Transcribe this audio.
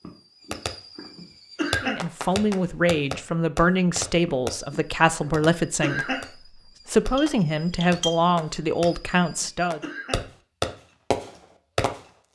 and foaming with rage from the burning stables of the Castle Berlifitzing, supposing him to have belonged to the old Count's stud.